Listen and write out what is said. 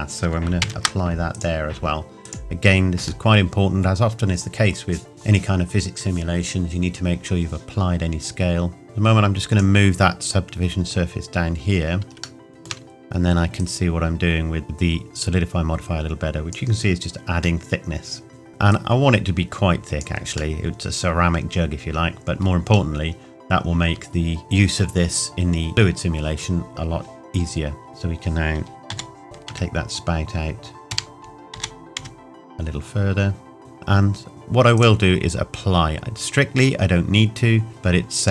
So I'm going to apply that there as well. Again, this is quite important, as often is the case with any kind of physics simulations. You need to make sure you've applied any scale. At the moment, I'm just going to move that subdivision surface down here, and then I can see what I'm doing with the solidify modifier a little better, which you can see is just adding thickness. And I want it to be quite thick, actually. It's a ceramic jug, if you like, but more importantly, that will make the use of this in the fluid simulation a lot easier. So we can now take that spout out a little further, and what I will do is apply. Strictly, I don't need to, but it's